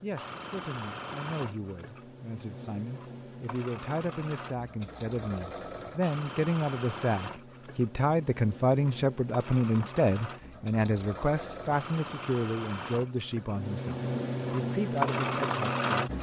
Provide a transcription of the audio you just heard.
Yes, certainly, I know you would, answered Simon, if you were tied up in the sack instead of me. Then, getting out of the sack, he tied the confiding shepherd up in it instead, and at his request fastened it securely and drove the sheep on himself. He would creep out of his headlock trap